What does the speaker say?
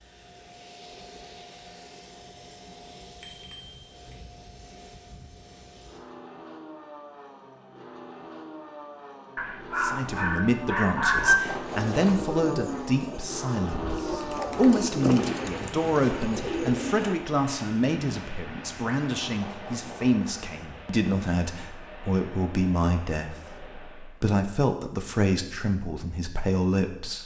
Sight of him amid the branches, and then followed a deep silence. Almost immediately the door opened, and Frederic Larsan made his appearance, brandishing his famous cane. He did not add, "or it will be my death," but I felt that the phrase trembled on his pale lips.